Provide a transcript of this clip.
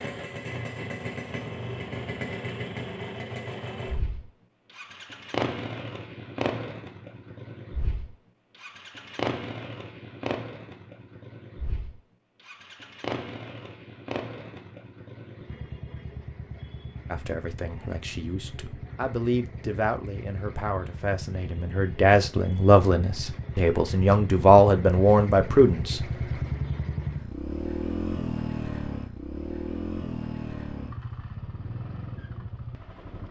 After everything, like she used to. I believed devoutly in her power to fascinate him, in her dazzling loveliness. Tables, and young Duval had been warned by Prudence.